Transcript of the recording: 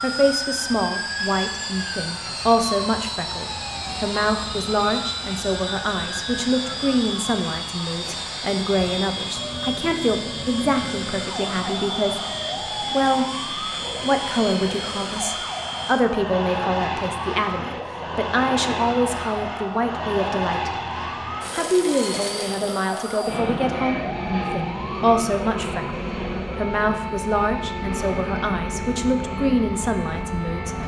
Her face was small, white and thin, also much freckled. Her mouth was large, and so were her eyes, which looked green in sunlight in moods, and grey in others. I can't feel exactly perfectly happy because, well, what color would you call this? Other people may call that place the Avenue, but I shall always call it the White Way of Delight. Have we really only another mile to go before we get home? And thin, also much freckled. Her mouth was large, and so were her eyes, which looked green in sunlight and moods,